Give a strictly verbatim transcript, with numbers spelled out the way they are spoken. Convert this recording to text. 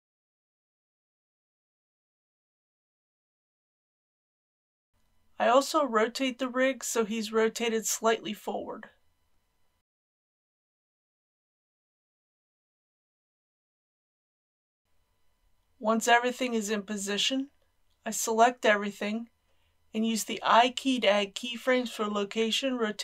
I also rotate the rig so he's rotated slightly forward. Once everything is in position, I select everything and use the I key to add keyframes for location, rotation,